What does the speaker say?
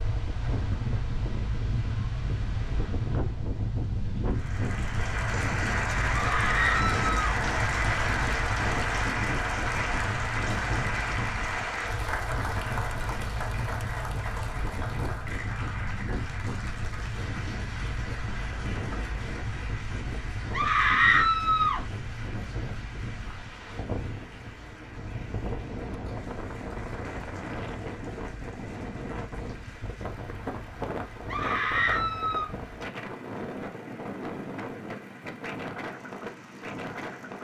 (no speech)